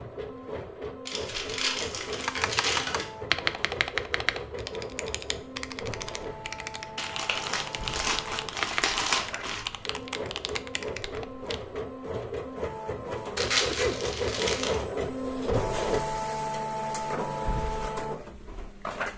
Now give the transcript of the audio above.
(no speech)